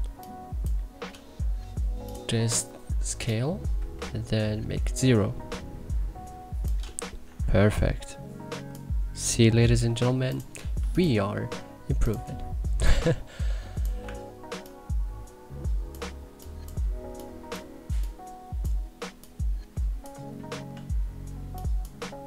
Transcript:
Just scale and then make it 0. Perfect. See, ladies and gentlemen, we are improving.